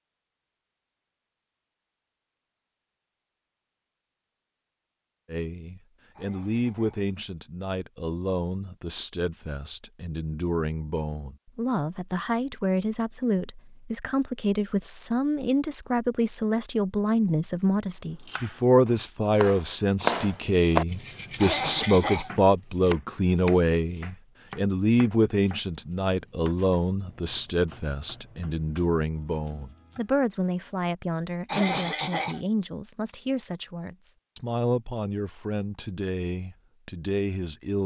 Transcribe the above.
Ay, and leave with ancient night alone the steadfast and enduring bone. Love, at the height where it is absolute, is complicated with some indescribably celestial blindness of modesty. Before this fire of sense decay, this smoke of thought blow clean away, and leave with ancient night alone the steadfast and enduring bone. The birds, when they fly up yonder in the direction of the angels, must hear such words. Smile upon your friend today his ill